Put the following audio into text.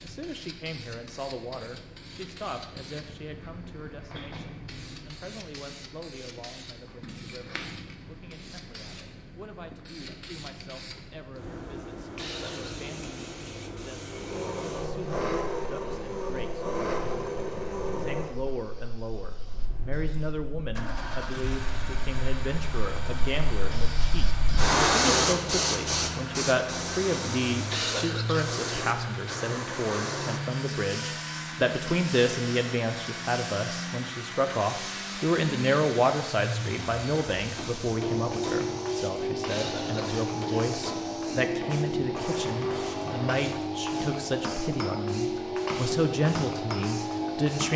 As soon as she came here and saw the water, she stopped as if she had come to her destination, and presently went slowly along by the brink of the river, looking intently at it. What have I to do myself ever of your visits, that would stand me ducks and drakes, sank lower and lower. Mary's another woman, I believe, became an adventurer, a gambler, and a cheat. She did so quickly, when she got free of the two currents of passengers setting toward and from the bridge, that between this and the advance she had of us, when she struck off, we were in the narrow waterside street by Millbank before we came up with her. So she said, in a broken voice, that came into the kitchen, the night she took such pity on me, was so gentle to me, didn't